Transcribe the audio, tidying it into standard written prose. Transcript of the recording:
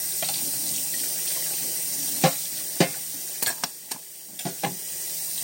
(no speech)